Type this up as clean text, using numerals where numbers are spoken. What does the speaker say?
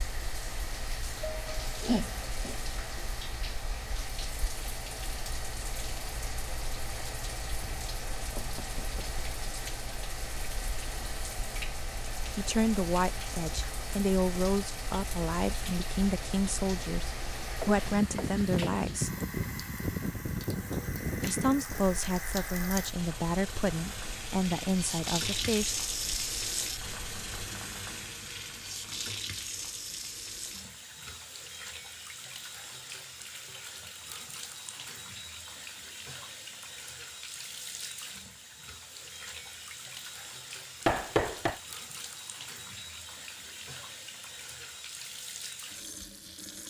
He turned the white edge, and they all rose up alive and became the king's soldiers, who had granted them their lives. As Tom's clothes had suffered much in the battered pudding and the inside of the fish,